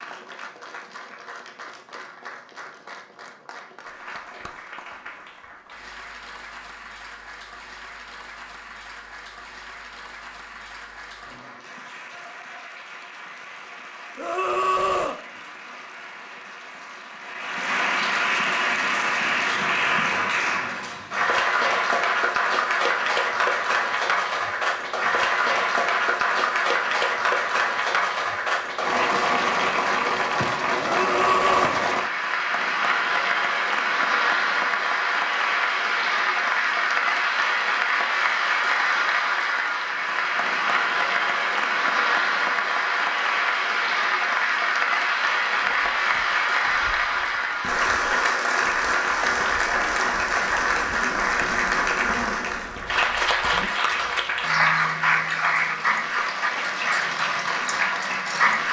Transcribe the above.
(no speech)